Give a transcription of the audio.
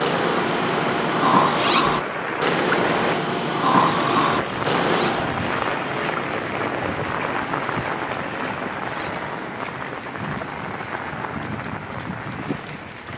(no speech)